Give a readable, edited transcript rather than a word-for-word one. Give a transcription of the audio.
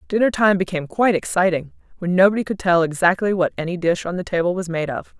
Dinner time became quite exciting, when nobody could tell exactly what any dish on the table was made of.